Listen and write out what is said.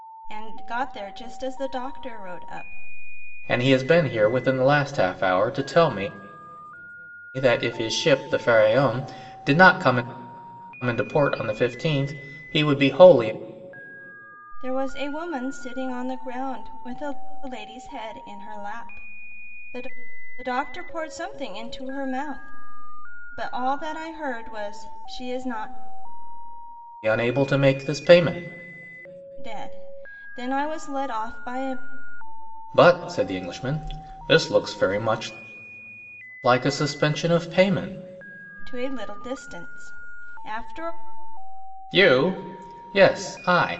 and got there just as the doctor rode up. And he has been here within the last half-hour to tell me that if his ship, the Pharaon, did not come into port on the 15th, he would be wholly... There was a woman sitting on the ground with a lady's head in her lap. The doctor poured something into her mouth, but all that I heard was, she is not... unable to make this payment. Dead. Then I was led off by a... But, said the Englishman, this looks very much like a suspension of payment. To a little distance. After... You? Yes, I.